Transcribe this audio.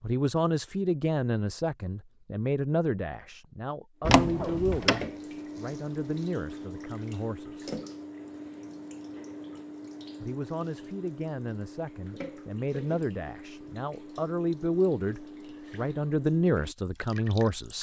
But he was on his feet again in a second, and made another dash, now utterly bewildered, right under the nearest of the coming horses. But he was on his feet again in a second, and made another dash, now utterly bewildered, right under the nearest of the coming horses.